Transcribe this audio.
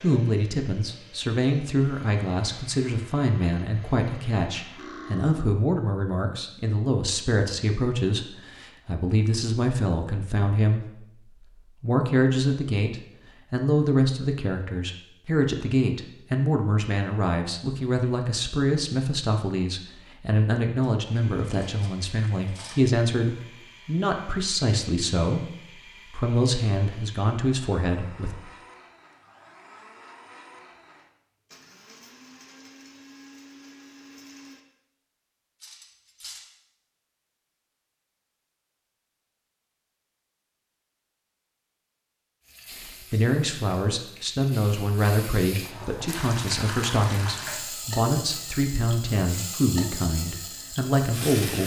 whom Lady Tippins, surveying through her eyeglass, considers a fine man and quite a catch, and of whom Mortimer remarks, in the lowest spirits as he approaches, "I believe this is my fellow, confound him." More carriages at the gate, and lo, the rest of the characters. Carriage at the gate, and Mortimer's man arrives, looking rather like a spurious Mephistopheles, and an unacknowledged member of that gentleman's family. He is answered, "Not precisely so." Cromwell's hand has gone to his forehead with Veneering's Flowers, snub-nosed one rather pretty, but too conscious of her stockings. Bonnets £3.10, cruelly kind, and like an old